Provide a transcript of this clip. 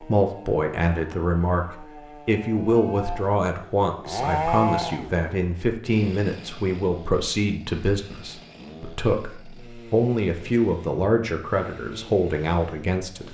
Maltboy added the remark, "If you will withdraw at once, I promise you that in 15 minutes we will proceed to business." But took only a few of the larger creditors holding out against it.